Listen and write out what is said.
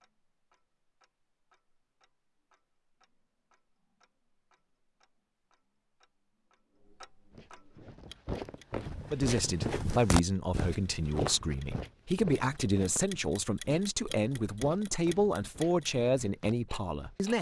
but desisted by reason of her continual screaming. He can be acted in essentials from end to end with 1 table and 4 chairs in any parlor. His name